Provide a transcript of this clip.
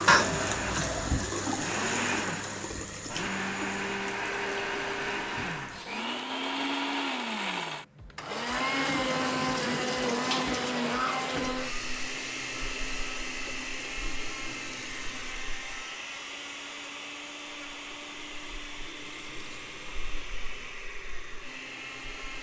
(no speech)